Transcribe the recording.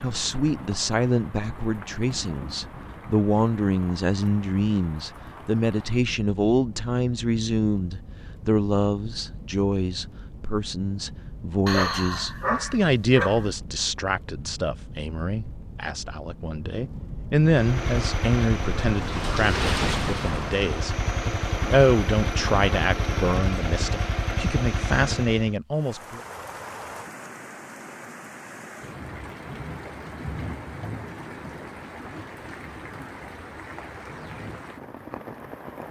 How sweet the silent backward tracings, the wanderings as in dreams, the meditation of old times resumed, their loves, joys, persons, voyages. What's the idea of all this distracted stuff, Amory? Asked Alec one day. And then, as Amory pretended to be practically within a daze, oh, don't try to act Burn the Mystic. She could make fascinating and almost...